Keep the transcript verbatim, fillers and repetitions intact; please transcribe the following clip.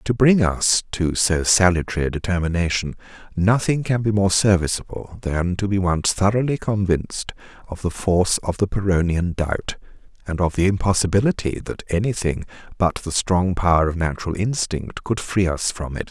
To bring us to so salutary a determination, nothing can be more serviceable than to be once thoroughly convinced of the force of the Pyrrhonian doubt, and of the impossibility that anything but the strong power of natural instinct could free us from it.